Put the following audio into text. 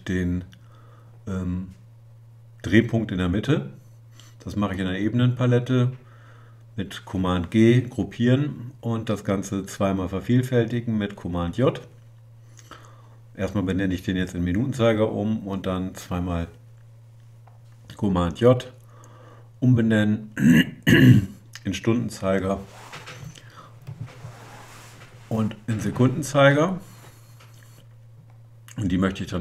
den Drehpunkt in der Mitte. Das mache ich in der Ebenenpalette mit Command G gruppieren und das Ganze zweimal vervielfältigen mit Command J. Erstmal benenne ich den jetzt in Minutenzeiger um und dann zweimal Command J umbenennen in Stundenzeiger und in Sekundenzeiger. Und die möchte ich dann